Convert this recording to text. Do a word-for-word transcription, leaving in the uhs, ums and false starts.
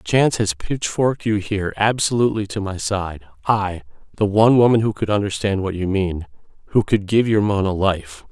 Chance has pitchforked you here absolutely to my side. I, the one woman who could understand what you mean, who could give your Mona life.